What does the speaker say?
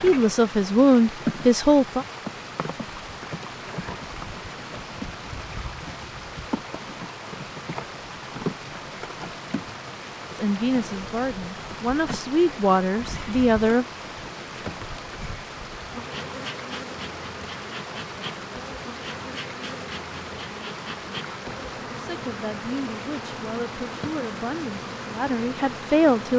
Heedless of his wound, his whole thought. In Venus's garden, one of sweet waters, the other of sick of that beauty which, while it procured abundance of flattery, had failed to